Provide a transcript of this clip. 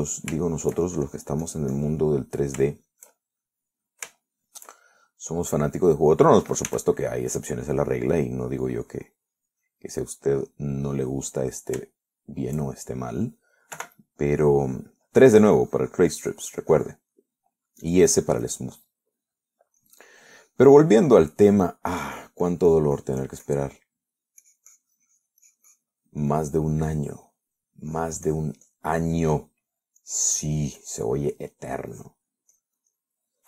digo nosotros, los que estamos en el mundo del 3D, somos fanáticos de Juego de Tronos. Por supuesto que hay excepciones a la regla y no digo yo que si a usted no le gusta esté bien o esté mal. Pero 3 de nuevo para el Crazy Strips, recuerde. Y ese para el Smooth. Pero volviendo al tema, cuánto dolor tener que esperar. Más de un año. Más de un año. Sí, se oye eterno.